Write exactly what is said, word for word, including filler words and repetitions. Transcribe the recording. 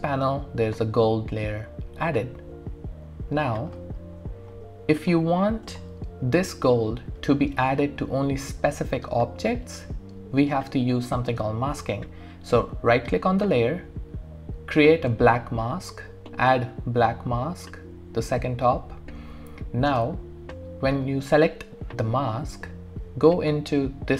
panel, there's a gold layer added. Now, if you want this gold to be added to only specific objects, we have to use something called masking. So right click on the layer, create a black mask, add black mask, the second top. Now, when you select the mask, go into this